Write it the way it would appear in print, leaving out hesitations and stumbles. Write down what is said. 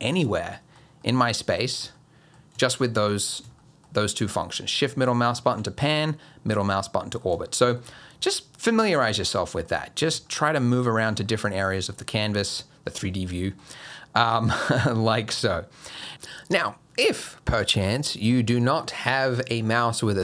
anywhere in my space just with those two functions, shift middle mouse button to pan, middle mouse button to orbit. So just familiarize yourself with that. Just try to move around to different areas of the canvas, the 3D view, like so. Now, if perchance you do not have a mouse with a